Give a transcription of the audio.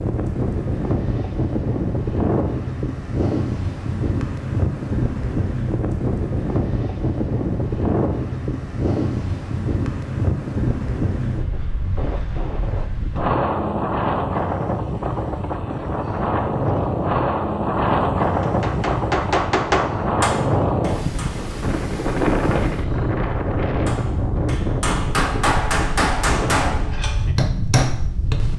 (no speech)